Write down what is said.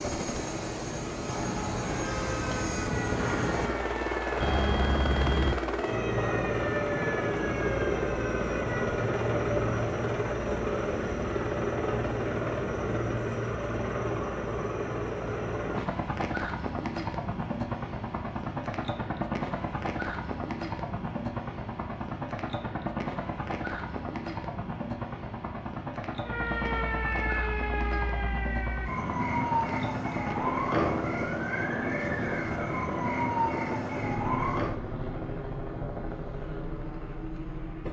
(no speech)